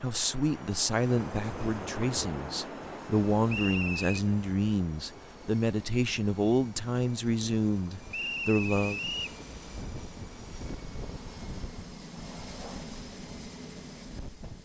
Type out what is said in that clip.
How sweet the silent backward tracings, the wanderings as in dreams, the meditation of old times resumed, their love.